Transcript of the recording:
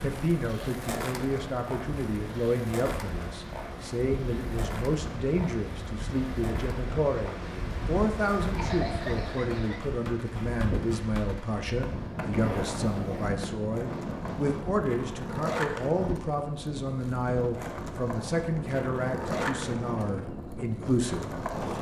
Peppino took the earliest opportunity of blowing me up for this, saying that it was most dangerous to sleep with a Generatore. 4,000 troops were accordingly put under the command of Ismail Pasha, the youngest son of the viceroy, with orders to conquer all the provinces on the Nile from the Second Cataract to Sennar inclusive.